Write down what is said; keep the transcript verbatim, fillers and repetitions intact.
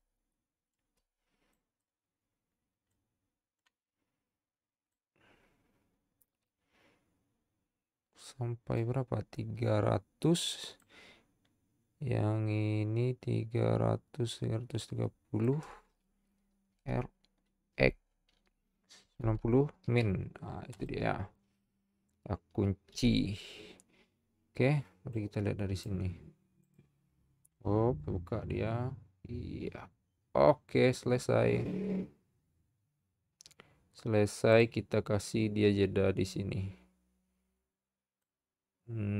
Sampai berapa? tiga ratus. Yang ini tiga ratus, tiga ratus tiga puluh. R X sembilan puluh min. Nah, itu dia. Ya, kunci. Oke, mari kita lihat dari sini. Oh, buka dia. Iya. Oke, selesai. Selesai, kita kasih dia jeda di sini. Hmm.